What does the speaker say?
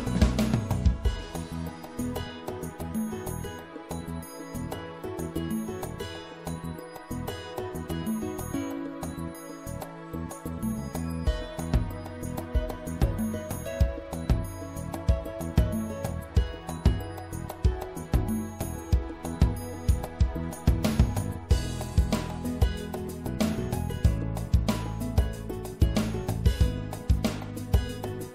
(no speech)